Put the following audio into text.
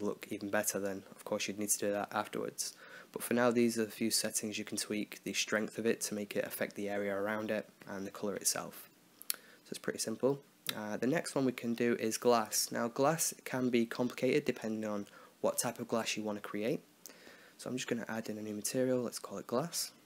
look even better, then of course you'd need to do that afterwards. But for now, these are a few settings you can tweak the strength of it to make it affect the area around it and the colour itself. So it's pretty simple. The next one we can do is glass. Now glass can be complicated depending on what type of glass you want to create. So I'm just going to add in a new material, let's call it glass.